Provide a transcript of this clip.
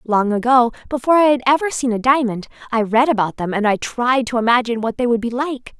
Long ago, before I had ever seen a diamond, I read about them and I tried to imagine what they would be like.